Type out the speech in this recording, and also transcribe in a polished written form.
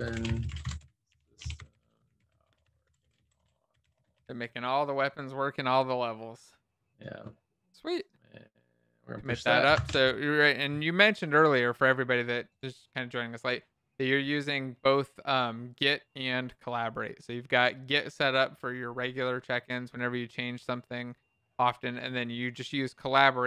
They're making all the weapons work in all the levels. Yeah. Sweet. We're gonna push that up. So you're right, and you mentioned earlier for everybody that just kind of joining us late that you're using both Git and Collaborate. So you've got Git set up for your regular check-ins whenever you change something often, and then you just use Collaborate